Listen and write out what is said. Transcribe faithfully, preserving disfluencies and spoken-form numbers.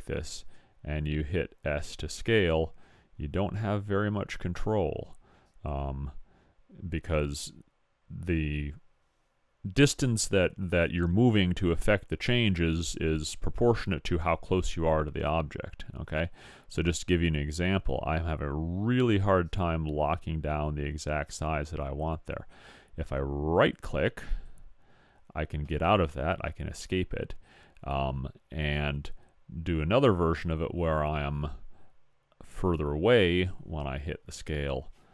this and you hit S to scale, you don't have very much control um, because the distance that, that you're moving to affect the changes is proportionate to how close you are to the object, okay? So just to give you an example, I have a really hard time locking down the exact size that I want there. If I right-click, I can get out of that, I can escape it, um, and do another version of it where I am further away when I hit the scale.